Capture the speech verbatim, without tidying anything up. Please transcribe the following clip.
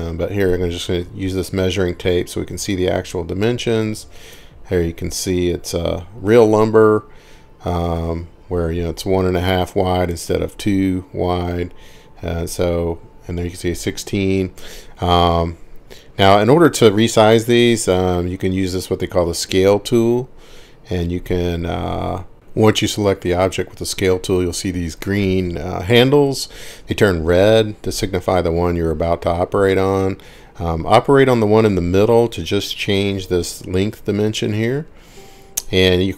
Um, but here I'm just going to use this measuring tape so we can see the actual dimensions. Here you can see it's uh, real lumber, um, where you know it's one and a half wide instead of two wide. Uh, so, and there you can see sixteen. Um, now, in order to resize these, um, you can use this what they call the scale tool, and you can. Uh, Once you select the object with the scale tool, you'll see these green uh, handles. They turn red to signify the one you're about to operate on. Um, operate on the one in the middle to just change this length dimension here. And you